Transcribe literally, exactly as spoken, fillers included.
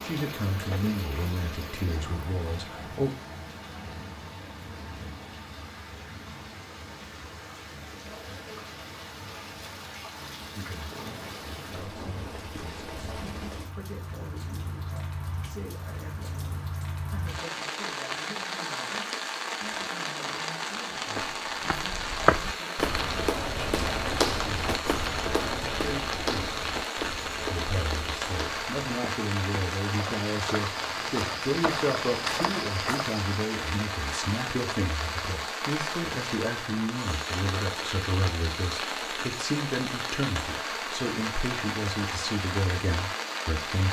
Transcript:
She had come to mingle a night of tears with words. Oh, get yourself up two or three times a day and you can snap your fingers because instant as the afternoon is delivered up such a level as this, it seemed an eternity, so impatient was he to see the girl again, but things